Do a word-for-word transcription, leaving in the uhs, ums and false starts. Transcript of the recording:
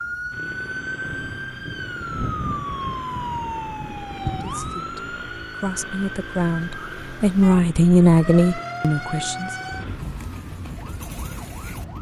His feet grasping at the ground and writhing in agony. No questions.